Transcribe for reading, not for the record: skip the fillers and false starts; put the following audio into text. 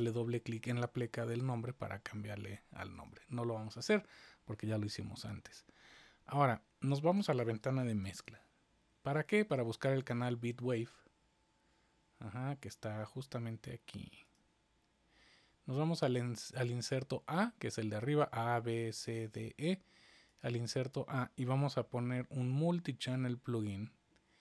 doble clic en la pleca del nombre para cambiarle al nombre. No lo vamos a hacer porque ya lo hicimos antes. Ahora nos vamos a la ventana de mezcla. ¿Para qué? Para buscar el canal Bitwave, que está justamente aquí. Nos vamos al inserto A, que es el de arriba, A, B, C, D, E, al inserto A, y vamos a poner un multichannel plugin